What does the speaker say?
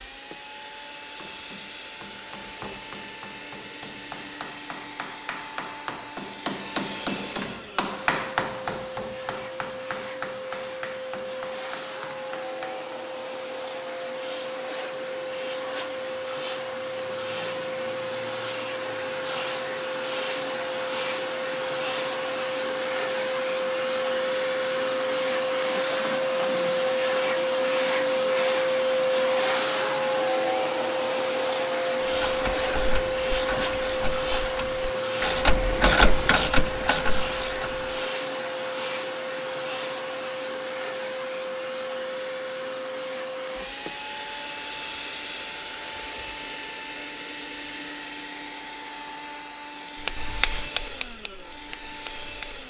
(no speech)